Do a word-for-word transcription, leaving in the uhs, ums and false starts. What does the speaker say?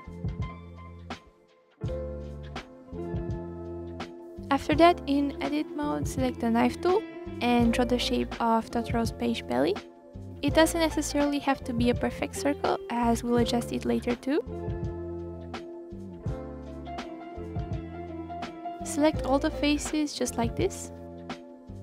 After that, in edit mode, select the knife tool and draw the shape of Totoro's beige belly. It doesn't necessarily have to be a perfect circle, as we'll adjust it later too. Select all the faces just like this.